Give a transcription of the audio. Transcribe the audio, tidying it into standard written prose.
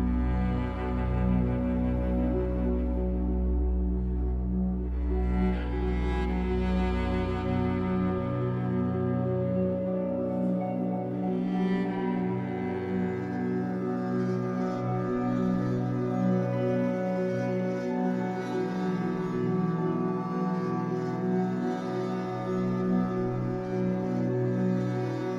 (no speech)